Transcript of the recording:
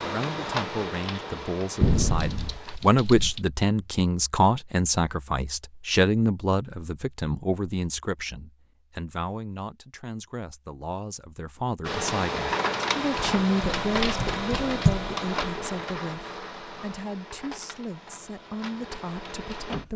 Around the temple ranged the bulls of Poseidon, one of which the 10 kings caught and sacrificed, shedding the blood of the victim over the inscription, and vowing not to transgress the laws of their father Poseidon. It had a chimney that rose but little above the apex of the roof, and had 2 slates set on the top to protect